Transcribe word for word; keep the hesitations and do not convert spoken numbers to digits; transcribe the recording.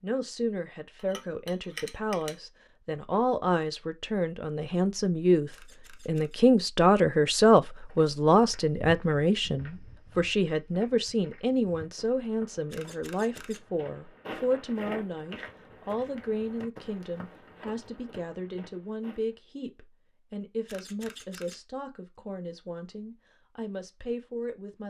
No sooner had Ferko entered the palace than all eyes were turned on the handsome youth, and the king's daughter herself was lost in admiration, for she had never seen anyone so handsome in her life before. For tomorrow night all the grain in the kingdom has to be gathered into one big heap, and if as much as a stalk of corn is wanting, I must pay for it with my